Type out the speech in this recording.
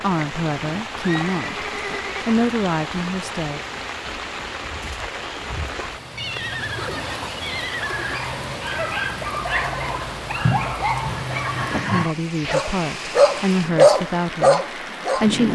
R, however, came not. A note arrived in her stead. Bumblebee Rita parked, and rehearsed without her, and she